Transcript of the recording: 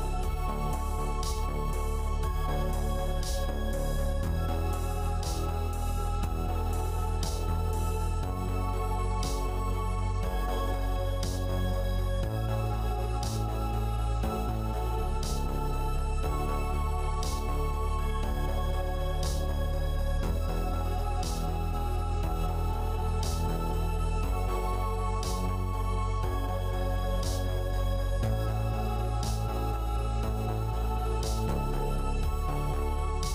(no speech)